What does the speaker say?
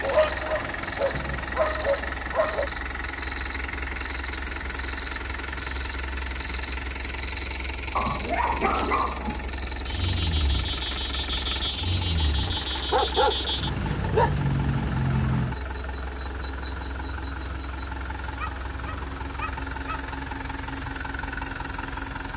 (no speech)